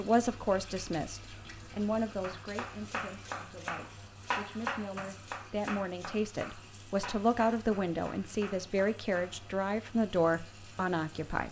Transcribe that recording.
was, of course, dismissed, and one of those great incidents of delight which Miss Milner that morning tasted, was to look out of the window and see this very carriage drive from the door unoccupied.